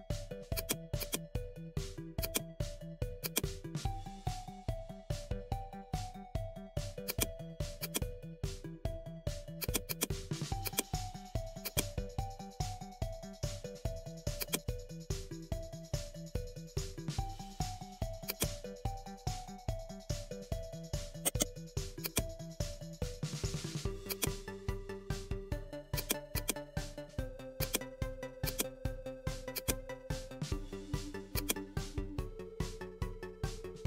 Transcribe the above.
(no speech)